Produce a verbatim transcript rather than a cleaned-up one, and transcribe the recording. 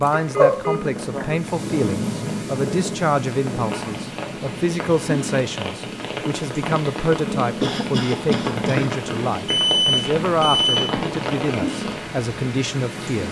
binds that complex of painful feelings, of a discharge of impulses, of physical sensations, which has become the prototype for the effect of danger to life, and is ever after repeated within us as a condition of fear.